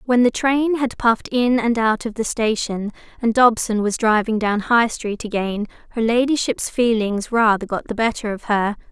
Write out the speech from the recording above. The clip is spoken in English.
When the train had puffed in and out of the station, and Dobson was driving down High Street again, her ladyship's feelings rather got the better of her.